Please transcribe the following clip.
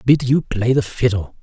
Bid you play the fiddle.